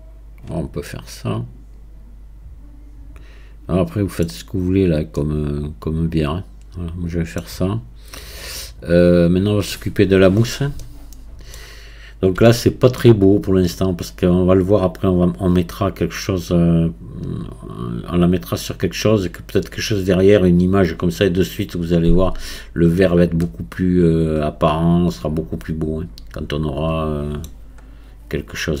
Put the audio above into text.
On peut faire ça. Alors après, vous faites ce que vous voulez là, comme bière. Voilà, moi je vais faire ça. Maintenant, on va s'occuper de la mousse. Donc là, c'est pas très beau pour l'instant parce qu'on va le voir après. On mettra quelque chose, on la mettra sur quelque chose et que peut-être quelque chose derrière, une image comme ça, et de suite, vous allez voir, le vert va être beaucoup plus apparent, sera beaucoup plus beau hein, quand on aura quelque chose.